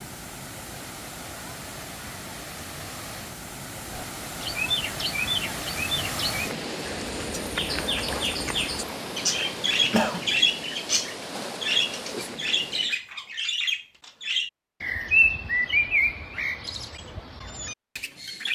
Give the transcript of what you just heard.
(no speech)